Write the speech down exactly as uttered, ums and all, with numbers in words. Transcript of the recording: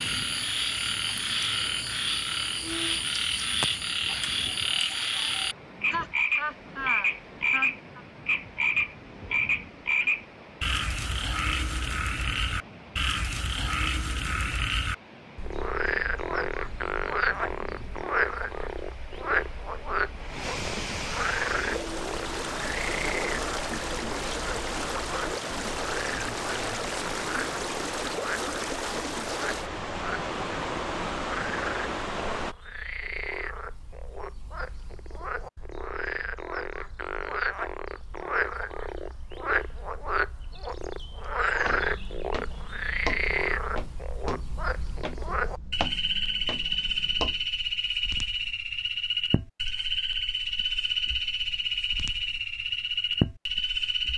(no speech)